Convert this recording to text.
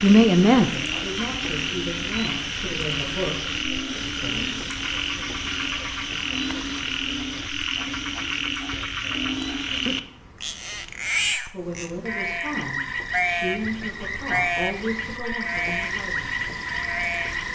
You may amend. But when the weather was fine, she and her papa always took a walk around the garden.